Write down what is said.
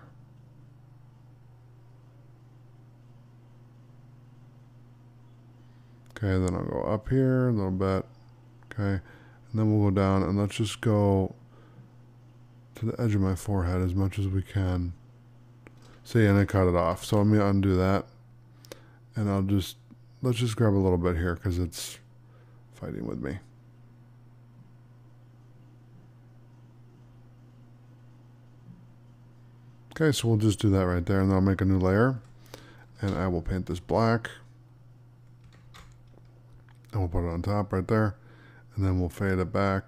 Okay, then I'll go up here a little bit. Okay, and then we'll go down, and let's just go to the edge of my forehead as much as we can. See, and I cut it off. So let me undo that, and let's just grab a little bit here because it's fighting with me. Okay, so we'll just do that right there, and then I'll make a new layer, and I will paint this black. And we'll put it on top right there, and then we'll fade it back